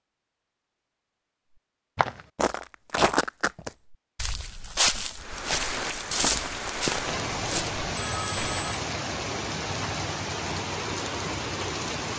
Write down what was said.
(no speech)